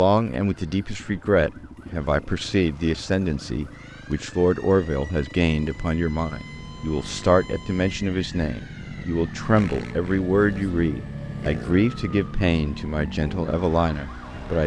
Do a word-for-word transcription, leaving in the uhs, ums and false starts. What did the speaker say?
Long and with the deepest regret have I perceived the ascendancy which Lord Orville has gained upon your mind. You will start at the mention of his name. You will tremble every word you read. I grieve to give pain to my gentle Evelina,